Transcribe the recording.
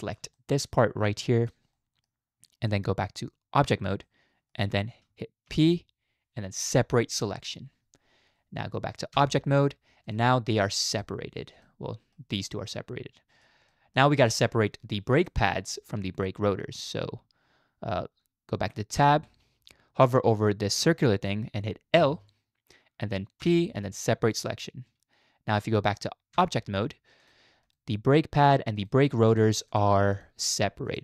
select this part right here, and then go back to object mode, and then hit P, and then separate selection. Now go back to object mode, and now they are separated. Well, these two are separated. Now we got to separate the brake pads from the brake rotors. So go back to tab, hover over this circular thing and hit L, and then P, and then separate selection. Now if you go back to object mode, the brake pad and the brake rotors are separated.